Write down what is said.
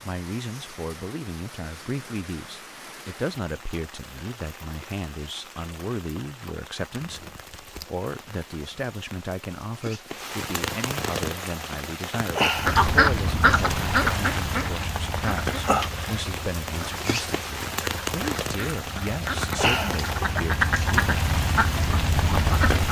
My reasons for believing it are briefly these. It does not appear to me that my hand is unworthy your acceptance, or that the establishment I can offer would be any other than highly desirable. Poor Elizabeth had not even a blush of surprise. Mrs. Bennet answered instantly. Oh dear, yes, certainly, dear.